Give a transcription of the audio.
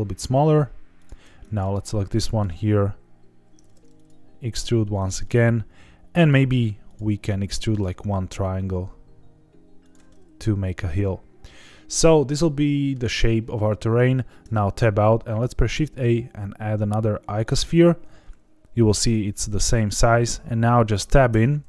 little bit smaller. Now let's select this one here, extrude once again, and maybe we can extrude like one triangle to make a hill. So this will be the shape of our terrain. Now tab out and let's press Shift A and add another icosphere. You will see it's the same size, and now just tab in